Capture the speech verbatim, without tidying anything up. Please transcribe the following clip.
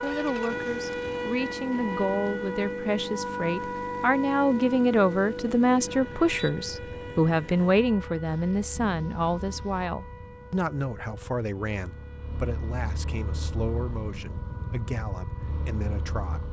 Our little workers, reaching the goal with their precious freight, are now giving it over to the master pushers, who have been waiting for them in the sun all this while. I did not note how far they ran, but at last came a slower motion, a gallop, and then a trot.